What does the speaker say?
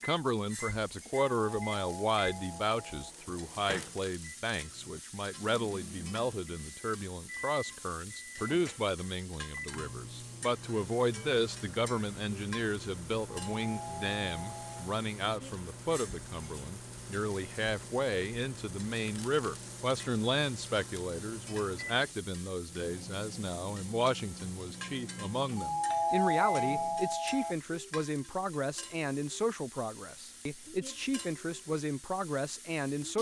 Cumberland, perhaps a quarter of a mile wide, debouches through high clayed banks which might readily be melted in the turbulent cross-currents produced by the mingling of the rivers. But to avoid this, the government engineers have built a winged dam running out from the foot of the Cumberland, nearly halfway into the main river. Western land speculators were as active in those days as now, and Washington was chief among them. In reality, its chief interest was in progress and in social progress.